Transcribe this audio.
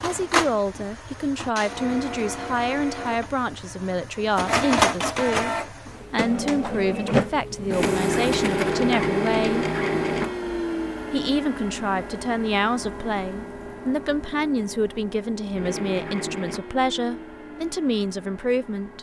As he grew older, he contrived to introduce higher and higher branches of military art into the school, and to improve and perfect the organisation of it in every way. He even contrived to turn the hours of play, and the companions who had been given to him as mere instruments of pleasure, into means of improvement.